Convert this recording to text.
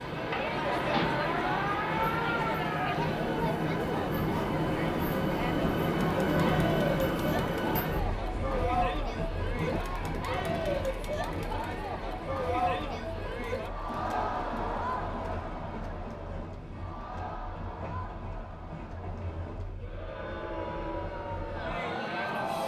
(no speech)